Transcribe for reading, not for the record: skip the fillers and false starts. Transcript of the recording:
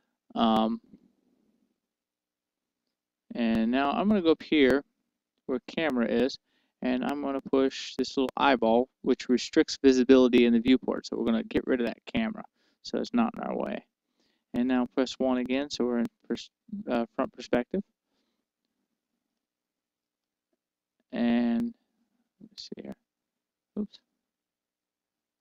And now I'm going to go up here where camera is, and I'm going to push this little eyeball, which restricts visibility in the viewport. So we're going to get rid of that camera so it's not in our way. And now press 1 again, so we're in front perspective. And let me see here. Oops.